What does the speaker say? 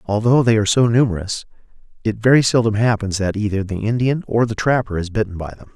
Although they are so numerous, it very seldom happens that either the Indian or the trapper is bitten by them.